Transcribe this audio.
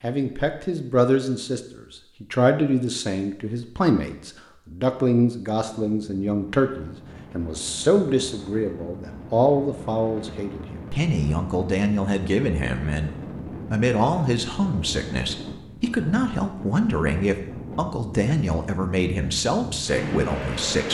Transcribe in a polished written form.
Having pecked his brothers and sisters, he tried to do the same to his playmates, ducklings, goslings, and young turkeys, and was so disagreeable that all the fowls hated him. Penny Uncle Daniel had given him, and amid all his homesickness, he could not help wondering if Uncle Daniel ever made himself sick with only 6